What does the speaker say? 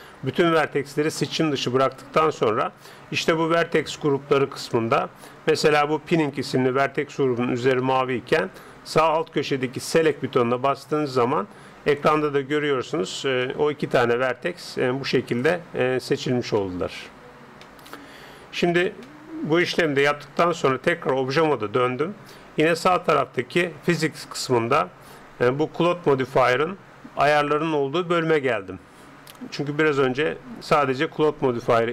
Bütün vertexleri seçim dışı bıraktıktan sonra işte bu vertex grupları kısmında mesela bu pinning isimli vertex grubunun üzeri mavi iken sağ alt köşedeki select butonuna bastığınız zaman ekranda da görüyorsunuz o 2 tane vertex bu şekilde seçilmiş oldular. Şimdi bu işlemi de yaptıktan sonra tekrar obje moda döndüm. Yine sağ taraftaki physics kısmında bu Cloud Modifier'ın ayarlarının olduğu bölüme geldim. Çünkü biraz önce sadece Cloud Modifier'ı